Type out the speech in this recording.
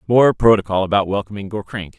More protocol about welcoming Gorkrink.